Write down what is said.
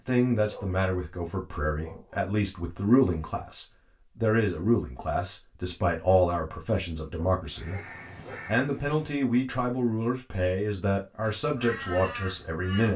thing that's the matter with Gopher Prairie, at least with the ruling class. There is a ruling class, despite all our professions of democracy. And the penalty we tribal rulers pay is that our subjects watch us every minute.